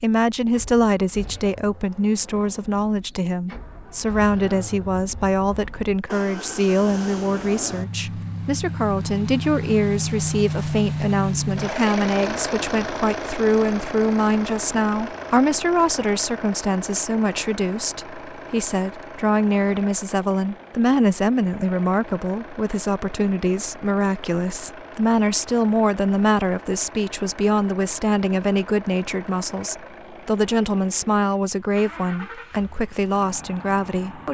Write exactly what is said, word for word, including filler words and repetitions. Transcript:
Imagine his delight as each day opened new stores of knowledge to him, surrounded as he was by all that could encourage zeal and reward research. "Mister Carleton, did your ears receive a faint announcement of ham and eggs which went quite through and through mine just now? Are Mister Rossitur's circumstances so much reduced?" he said, drawing nearer to Missus Evelyn. "The man is eminently remarkable, with his opportunities miraculous." The manner still more than the matter of this speech was beyond the withstanding of any good-natured muscles, though the gentleman's smile was a grave one, and quickly lost in gravity. "Oh,